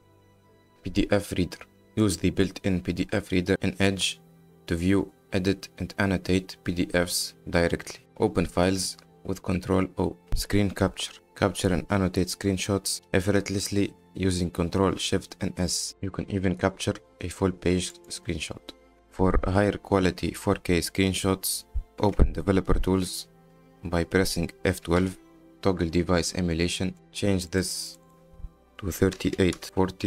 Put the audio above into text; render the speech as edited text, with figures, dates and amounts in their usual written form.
PDF Reader. Use the built-in PDF Reader in Edge to view, edit, and annotate PDFs directly. Open files with Ctrl-O. Screen capture. Capture and annotate screenshots effortlessly using Ctrl-Shift and S. You can even capture a full-page screenshot. For higher quality 4K screenshots, open Developer Tools by pressing F12. Toggle device emulation. Change this to 3840